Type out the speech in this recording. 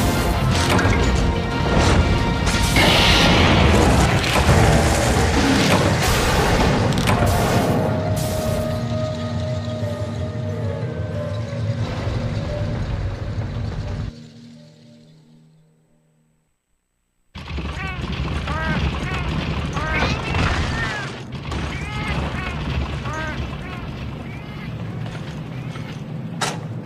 (no speech)